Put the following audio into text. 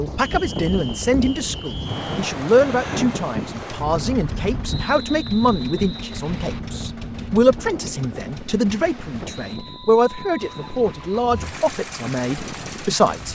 pack up his dinner and send him to school. He shall learn about 2 times and parsing and capes and how to make money with inches on capes. We'll apprentice him then to the drapery trade, where I've heard it reported large profits are made. Besides,